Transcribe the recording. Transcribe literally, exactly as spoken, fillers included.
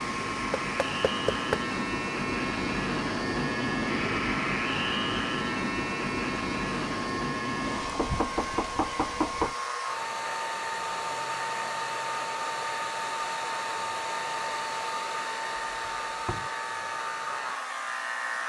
(no speech)